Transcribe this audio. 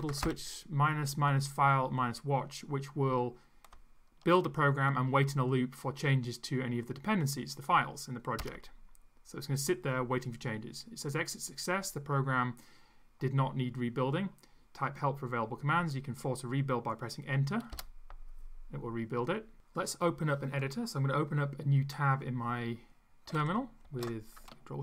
We'll switch --file-watch, which will build the program and wait in a loop for changes to any of the dependencies, the files in the project. So it's going to sit there waiting for changes. It says exit success. The program did not need rebuilding. Type help for available commands. You can force a rebuild by pressing enter. It will rebuild it. Let's open up an editor. So I'm going to open up a new tab in my terminal with